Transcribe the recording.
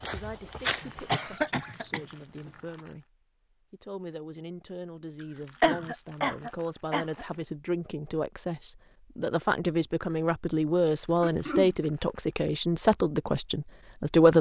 because I distinctly put the question to the surgeon of the infirmary. He told me there was an internal disease of long standing caused by Leonard's habit of drinking to excess, that the fact of his becoming rapidly worse while in a state of intoxication settled the question as to whether